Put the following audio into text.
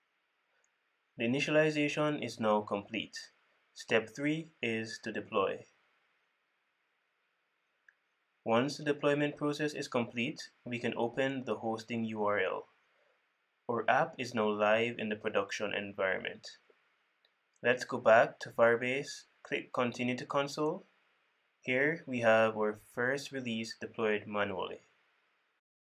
The initialization is now complete. Step 3 is to deploy. Once the deployment process is complete, we can open the hosting URL. Our app is now live in the production environment. Let's go back to Firebase, click Continue to Console. Here we have our first release deployed manually.